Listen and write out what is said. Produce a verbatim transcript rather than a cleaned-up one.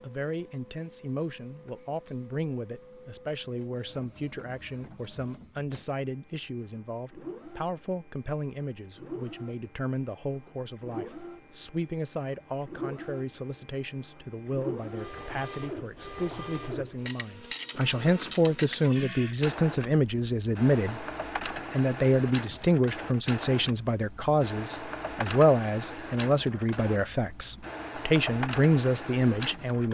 A very intense emotion will often bring with it, especially where some future action or some undecided issue is involved, powerful, compelling images which may determine the whole course of life, sweeping aside all contrary solicitations to the will by their capacity for exclusively possessing the mind. I shall henceforth assume that the existence of images is admitted, and that they are to be distinguished from sensations by their causes, as well as, in a lesser degree, by their effects. Interpretation brings us the image, and we